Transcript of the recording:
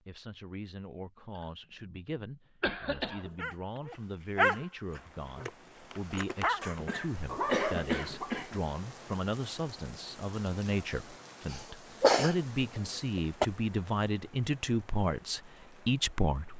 If such a reason or cause should be given, it must either be drawn from the very nature of God, or be external to him, that is, drawn from another substance of another nature. Let it be conceived to be divided into two parts, each part